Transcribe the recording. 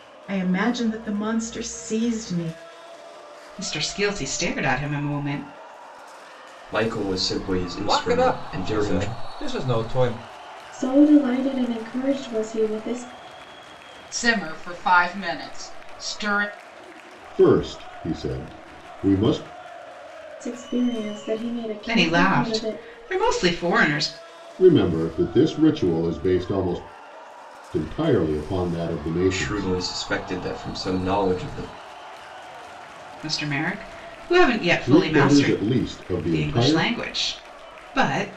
I imagine that the monster seized me. Mr. Skeelty stared at him a moment. Michael was simply his instrument. Lock it up, and she said. This is no toy. So delighted and encouraged was he with this. Simmer for 5 minutes. Stir it. First, he said, we must experience that he made a Then he laughed. They're mostly foreigners. Remember that this ritual is based almost entirely upon that of the nations. Shrewdly suspected that from some knowledge of the Mr. Merrick, who haven't yet fully mastered at least of the English language. But